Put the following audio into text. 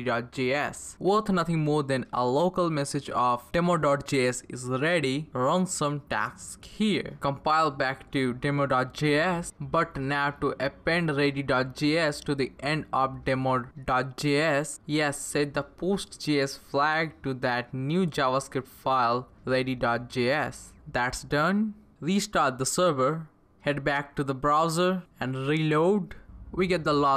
Worth nothing more than a local message of demo.js is ready. Run some tasks here. Compile back to demo.js, but now to append ready.js to the end of demo.js. Yes, set the post.js flag to that new JavaScript file ready.js. That's done. Restart the server, head back to the browser and reload. We get the log